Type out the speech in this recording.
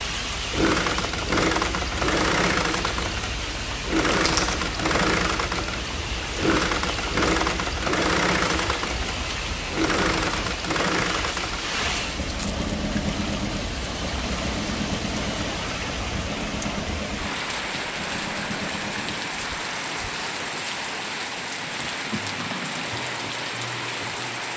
(no speech)